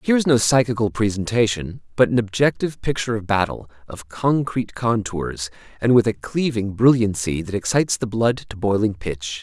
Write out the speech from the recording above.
Here's no psychical presentation, but an objective picture of battle, of concrete contours, and with a cleaving brilliancy that excites the blood to boiling pitch.